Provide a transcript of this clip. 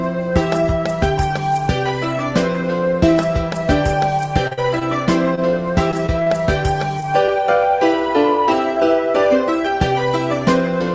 (no speech)